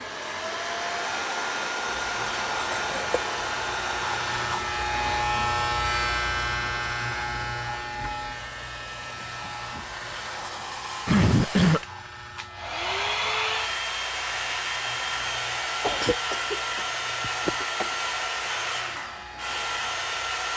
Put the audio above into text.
(no speech)